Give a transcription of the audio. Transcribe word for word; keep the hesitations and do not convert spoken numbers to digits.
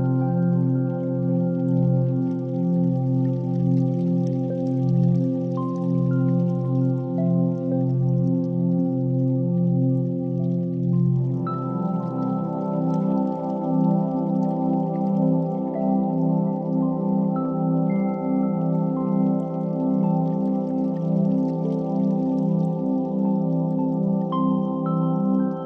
(no speech)